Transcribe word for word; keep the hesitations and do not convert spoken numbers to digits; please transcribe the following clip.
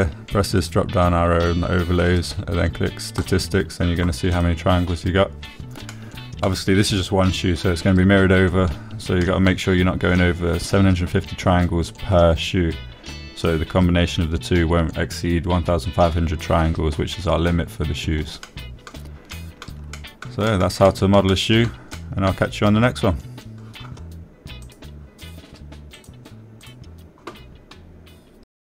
Press this drop down arrow and the overlays and then click statistics, and you're going to see how many triangles you got. Obviously this is just one shoe, so it's going to be mirrored over, so you've got to make sure you're not going over seven hundred fifty triangles per shoe. So the combination of the two won't exceed one thousand five hundred triangles, which is our limit for the shoes. So that's how to model a shoe, and I'll catch you on the next one.